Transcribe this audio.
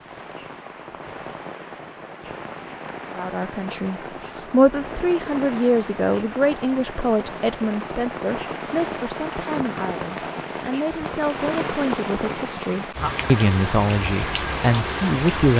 About our country. More than 300 years ago, the great English poet Edmund Spenser lived for some time in Ireland, and made himself well acquainted with its history. Pagan mythology, and see Wiki